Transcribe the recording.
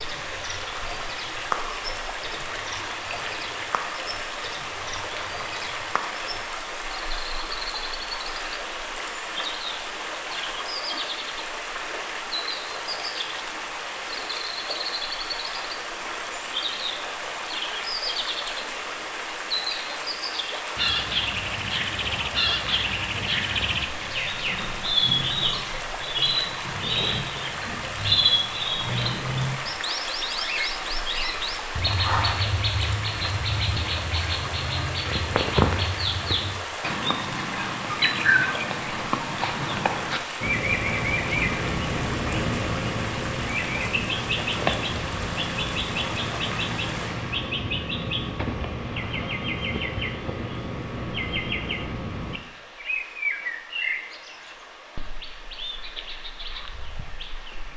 (no speech)